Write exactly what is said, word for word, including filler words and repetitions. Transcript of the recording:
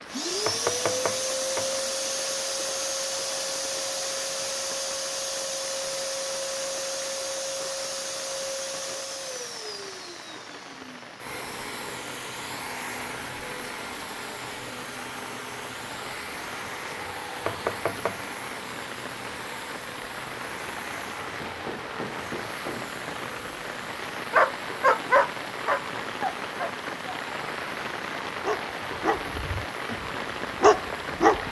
(no speech)